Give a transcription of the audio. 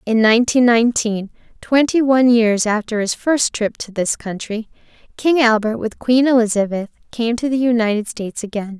In 1919, 21 years after his first trip to this country, King Albert with Queen Elizabeth came to the United States again.